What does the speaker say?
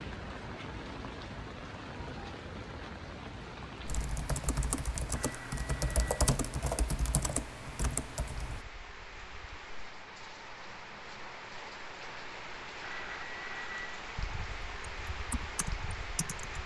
(no speech)